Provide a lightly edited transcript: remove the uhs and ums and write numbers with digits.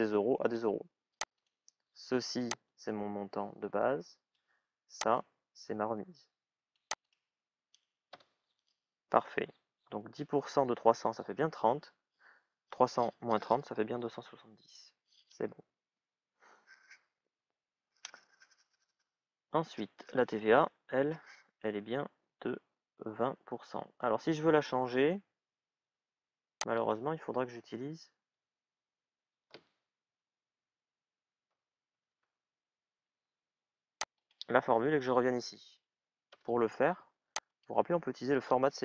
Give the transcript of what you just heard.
euros à des euros. Ceci, c'est mon montant de base. Ça, c'est ma remise. Parfait. Donc 10% de 300, ça fait bien 30. 300 moins 30, ça fait bien 270. C'est bon. Ensuite, la TVA, elle est bien de 20%. Alors si je veux la changer, malheureusement, il faudra que j'utilise la formule et que je revienne ici. Pour le faire, vous vous rappelez, on peut utiliser le format de